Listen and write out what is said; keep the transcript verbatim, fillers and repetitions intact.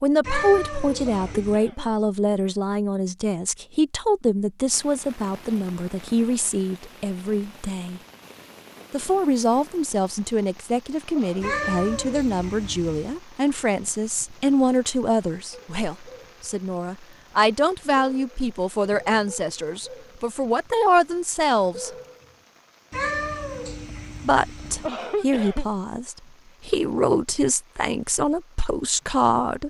When the poet pointed out the great pile of letters lying on his desk, he told them that this was about the number that he received every day. The four resolved themselves into an executive committee, adding to their number Julia and Frances and one or two others. "Well," said Nora, "I don't value people for their ancestors, but for what they are themselves." But, here he paused, he wrote his thanks on a postcard.